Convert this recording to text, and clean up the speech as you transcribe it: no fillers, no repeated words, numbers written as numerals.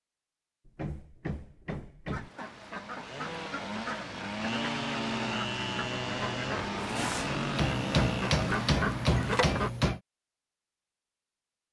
(no speech)